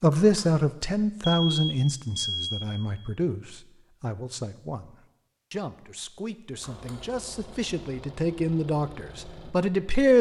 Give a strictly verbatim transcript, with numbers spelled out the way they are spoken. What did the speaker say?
Of this, out of ten thousand instances that I might produce, I will cite one. Jumped or squeaked or something just sufficiently to take in the doctors, but it appears